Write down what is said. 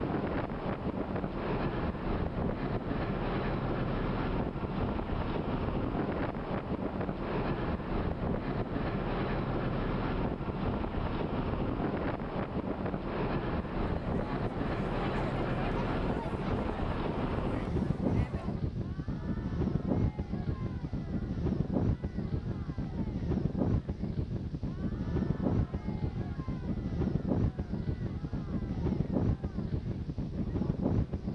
(no speech)